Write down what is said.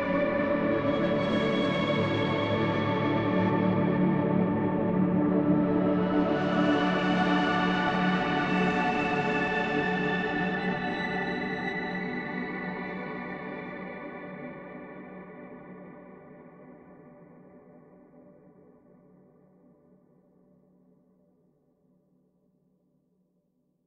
(no speech)